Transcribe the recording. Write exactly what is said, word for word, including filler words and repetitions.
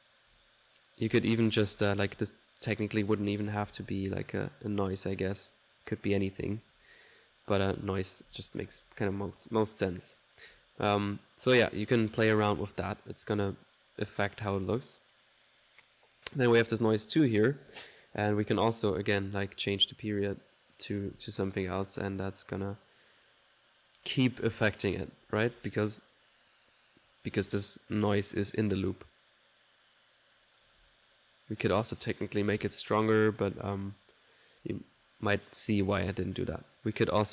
You could even just, uh, like, this technically wouldn't even have to be like a, a noise, I guess. Could be anything. But a noise just makes kind of most, most sense. Um, so yeah, you can play around with that. It's gonna affect how it looks. Then we have this noise two here. And we can also, again, like change the period to, to something else. And that's gonna keep affecting it, right? Because, because this noise is in the loop. We could also technically make it stronger, but um, you might see why I didn't do that. We could also